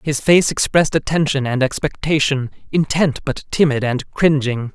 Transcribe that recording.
His face expressed attention and expectation, intent but timid and cringing.